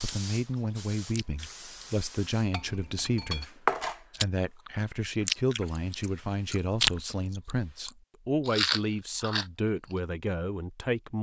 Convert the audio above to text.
The maiden went away weeping, lest the giant should have deceived her, and that after she had killed the lion she would find she had also slain the prince. Always leave some dirt where they go, and take